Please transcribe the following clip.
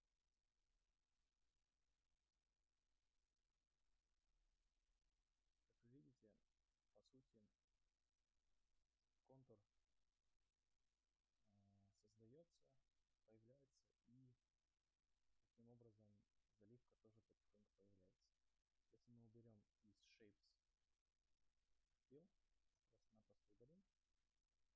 Как вы видите, по сути, контур создается, появляется, и таким образом заливка тоже потихоньку появляется. Если мы уберем из Shapes Fill, просто-напросто удалим,